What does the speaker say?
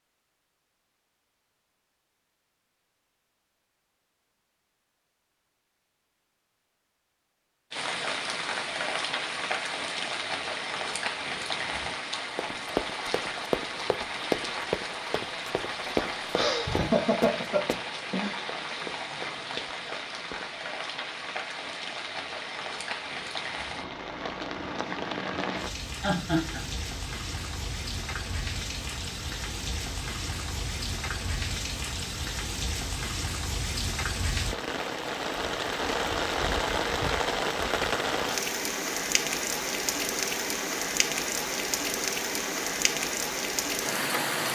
(no speech)